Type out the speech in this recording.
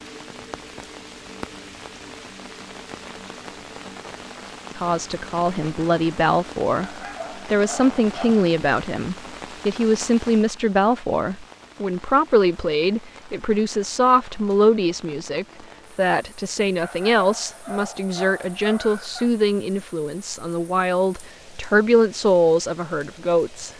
Cause to call him Bloody Balfour. There was something kingly about him, yet he was simply Mr. Balfour. When properly played, it produces soft, melodious music that, to say nothing else, must exert a gentle, soothing influence on the wild, turbulent souls of a herd of goats.